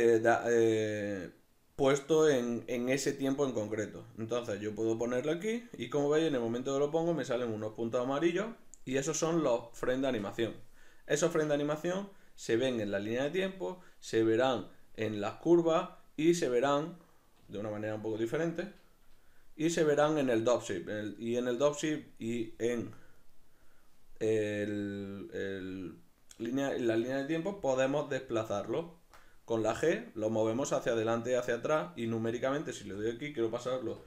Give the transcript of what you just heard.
puesto en ese tiempo en concreto. Entonces yo puedo ponerlo aquí y como veis en el momento que lo pongo me salen unos puntos amarillos y esos son los frames de animación. Esos frames de animación se ven en la línea de tiempo, se verán en las curvas y se verán de una manera un poco diferente y se verán en el dropshift y en la línea de tiempo podemos desplazarlo. Con la G lo movemos hacia adelante y hacia atrás y numéricamente si le doy aquí quiero pasarlo